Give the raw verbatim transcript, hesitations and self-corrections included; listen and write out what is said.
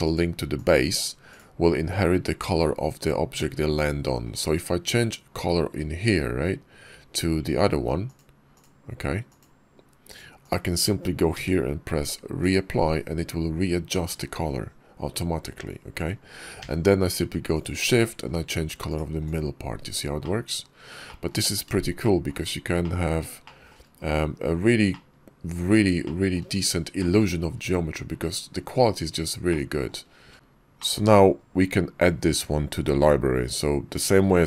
link to the base will inherit the color of the object they land on. So if I change color in here, right, to the other one, okay, I can simply go here and press reapply and it will readjust the color automatically, okay? And then I simply go to shift and I change color of the middle part. You see how it works? But this is pretty cool because you can have um, a really really really decent illusion of geometry because the quality is just really good. So now we can add this one to the library. So the same way